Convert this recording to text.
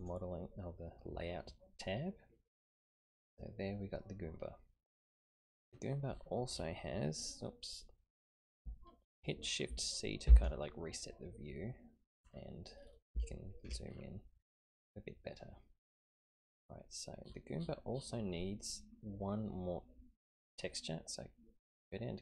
modeling of the layout tab. So there we got the Goomba. The Goomba also has, hit Shift C to kind of like reset the view, and you can zoom in a bit better. Right, so the Goomba also needs one more texture, so go down to